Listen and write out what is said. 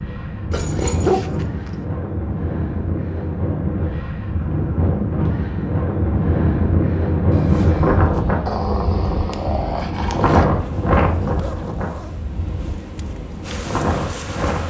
(no speech)